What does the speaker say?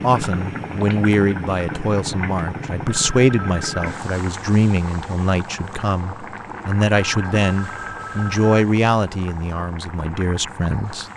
Often, when wearied by a toilsome march, I persuaded myself that I was dreaming until night should come, and that I should then enjoy reality in the arms of my dearest friends.